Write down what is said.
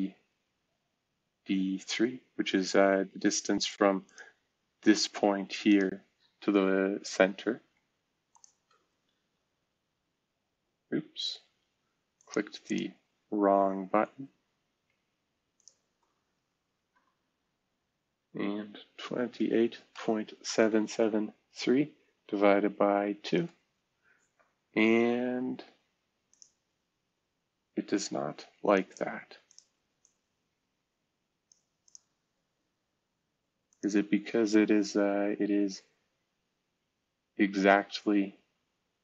d3, which is the distance from this point here to the center. Oops, clicked the wrong button. And 28.773 divided by 2. And it does not like that. Is it because it is exactly